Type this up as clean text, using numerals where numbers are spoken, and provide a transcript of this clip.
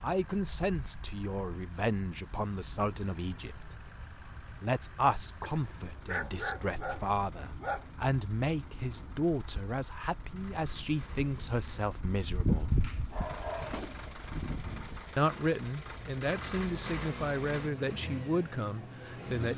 I consent to your revenge upon the Sultan of Egypt. Let us comfort their distressed father, and make his daughter as happy as she thinks herself miserable. Not written, and that seemed to signify rather that she would come than that